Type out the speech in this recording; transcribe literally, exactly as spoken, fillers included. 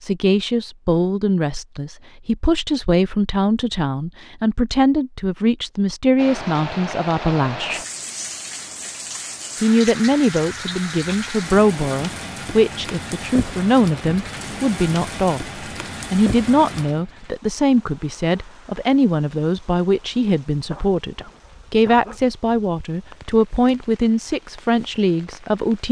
Sagacious, bold, and restless, he pushed his way from town to town and pretended to have reached the mysterious mountains of Appalachia. He knew that many votes had been given for Browborough, which, if the truth were known of them, would be knocked off, and he did not know that the same could be said of any one of those by which he had been supported. Gave access by water to a point within six French leagues of Outy.